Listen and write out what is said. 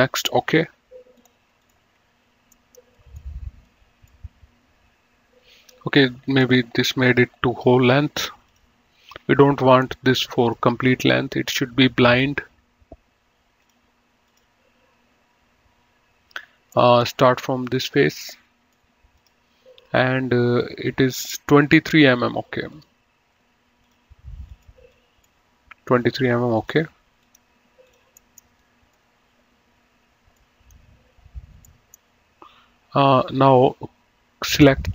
Next, OK. Okay, maybe this made it to whole length. We don't want this for complete length. It should be blind. Start from this face. And it is 23 mm. Okay. 23 mm. Okay. Now select